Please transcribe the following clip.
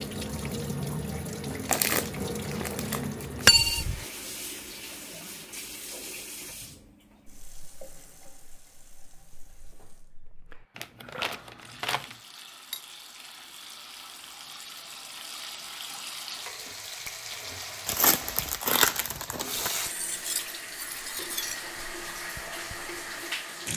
(no speech)